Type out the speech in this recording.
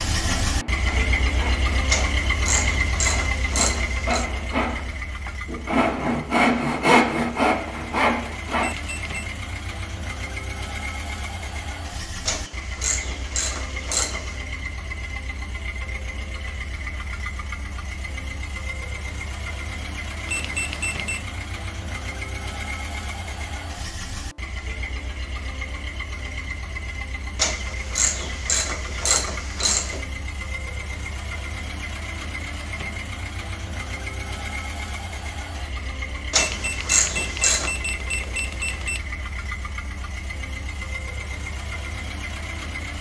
(no speech)